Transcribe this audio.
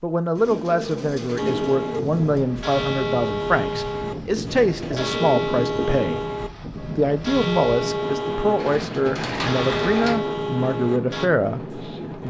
But when a little glass of vinegar is worth 1,500,000 francs, its taste is a small price to pay. The ideal mollusk is the pearl oyster Melegrina margaritifera,